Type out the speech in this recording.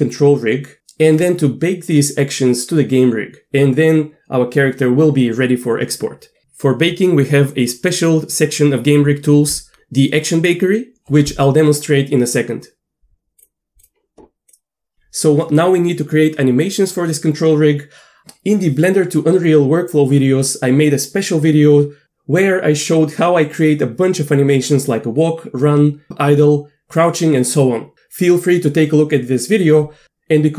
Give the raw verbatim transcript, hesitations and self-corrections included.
control rig, and then to bake these actions to the game rig, and then our character will be ready for export. For baking, we have a special section of game rig tools, the Action Bakery, which I'll demonstrate in a second. So now we need to create animations for this control rig. In the Blender to Unreal workflow videos, I made a special video where I showed how I create a bunch of animations like a walk, run, idle, crouching, and so on. Feel free to take a look at this video, and because